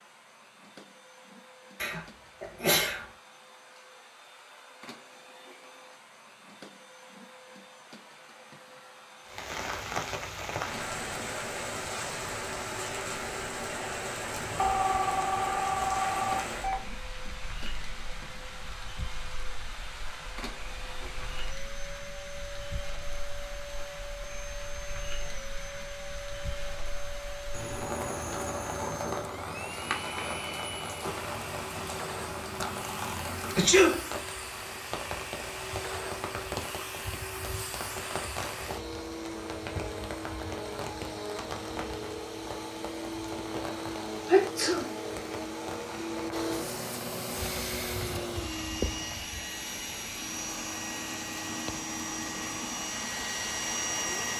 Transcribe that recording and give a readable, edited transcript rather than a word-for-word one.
Achoo! Achoo!